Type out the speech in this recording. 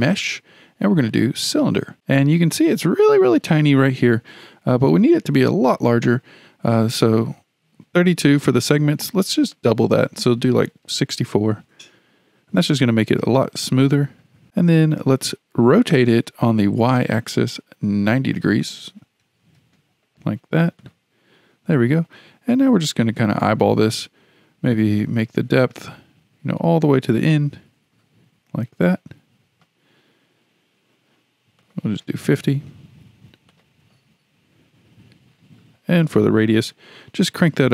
mesh, and we're going to do cylinder. And you can see it's really, really tiny right here, but we need it to be a lot larger. So 32 for the segments. Let's just double that. So do like 64. And that's just going to make it a lot smoother. And then let's rotate it on the y-axis 90 degrees, like that. There we go. And now we're just going to kind of eyeball this, maybe make the depth, all the way to the end, like that. We'll just do 50. And for the radius, just crank that